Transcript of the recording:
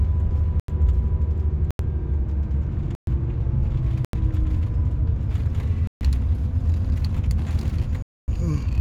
(no speech)